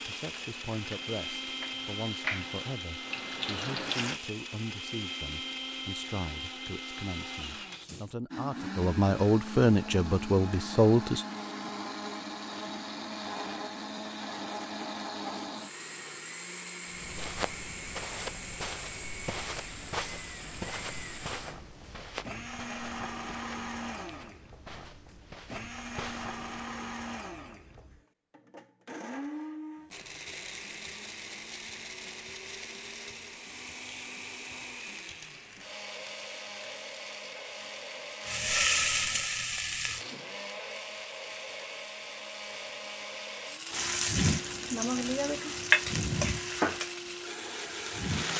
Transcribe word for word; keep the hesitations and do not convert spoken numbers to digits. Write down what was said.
He sets his point at rest, for once and for ever. He hopes them to undeceive them, and stride to its commencement. Not an article of my old furniture but will be sold to Vamos a ligar, Beca.